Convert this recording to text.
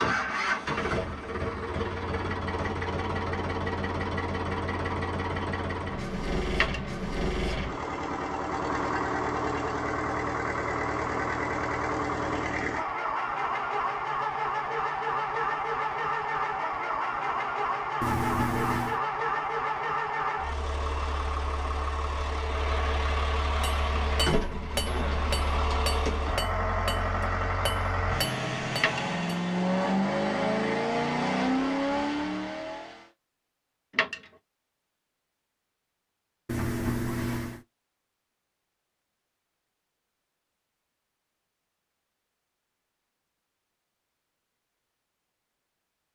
(no speech)